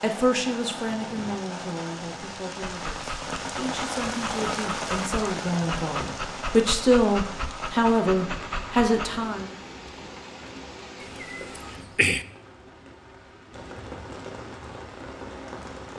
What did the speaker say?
At first she was frantic and melancholy, then she sank into a deep and settled melancholy, which still, however, has at times